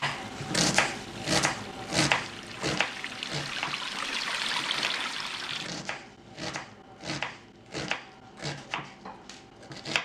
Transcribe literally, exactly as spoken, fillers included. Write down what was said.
(no speech)